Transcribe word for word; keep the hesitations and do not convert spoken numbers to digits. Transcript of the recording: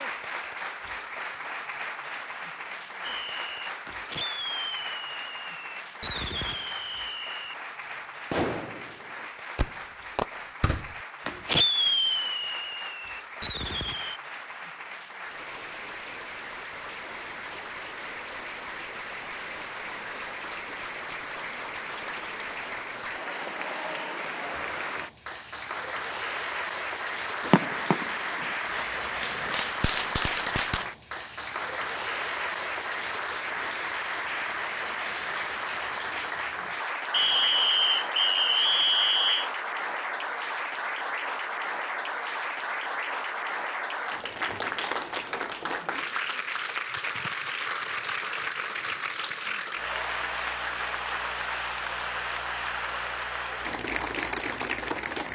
(no speech)